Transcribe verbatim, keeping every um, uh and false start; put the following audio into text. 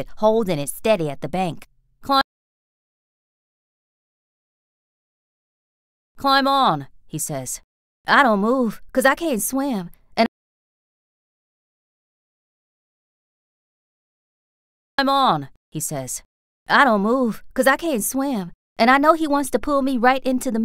holding it steady at the bank. Climb, Climb on, he says. I don't move, 'cause I can't swim, and Climb on, he says. I don't move, 'cause I can't swim, and I know he wants to pull me right into the